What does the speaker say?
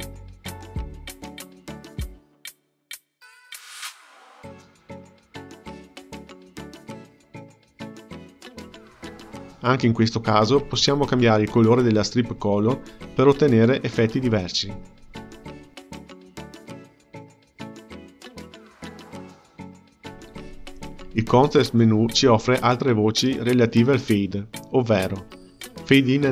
Anche in questo caso possiamo cambiare il colore della strip color per ottenere effetti diversi. Il Contrast menu ci offre altre voci relative al fade, ovvero fade in